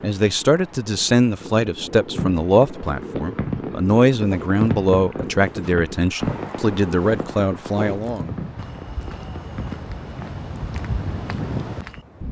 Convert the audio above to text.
As they started to descend the flight of steps from the loft platform, a noise on the ground below attracted their attention. Did the red cloud fly along?